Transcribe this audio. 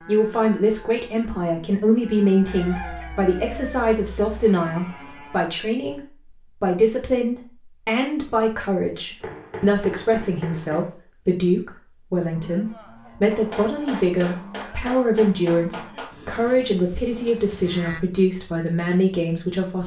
You will find that this great empire can only be maintained by the exercise of self-denial, by training, by discipline, and by courage. Thus expressing himself, the Duke, Wellington, meant that bodily vigour, power of endurance, courage and rapidity of decision are produced by the manly games which are fostered